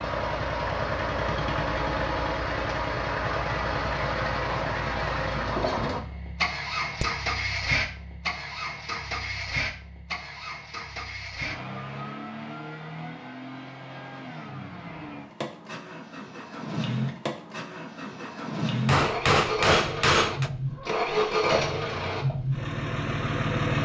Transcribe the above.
(no speech)